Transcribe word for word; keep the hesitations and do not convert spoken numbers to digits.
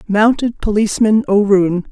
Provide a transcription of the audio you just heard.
Mounted Policeman O'Roon